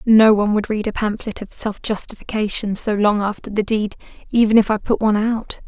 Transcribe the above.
No one would read a pamphlet of self-justification so long after the deed, even if I put one out.